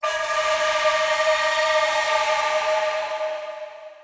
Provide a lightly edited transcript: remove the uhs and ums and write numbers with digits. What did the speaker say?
(no speech)